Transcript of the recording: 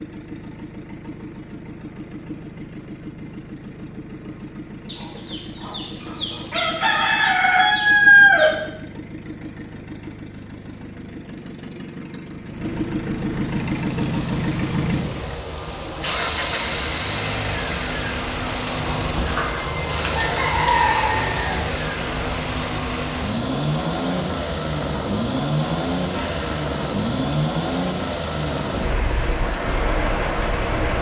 (no speech)